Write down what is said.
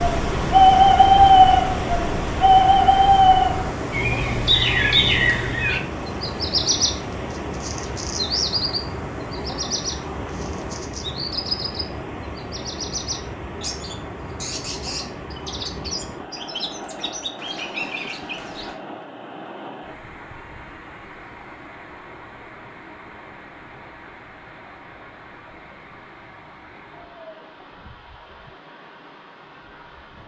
(no speech)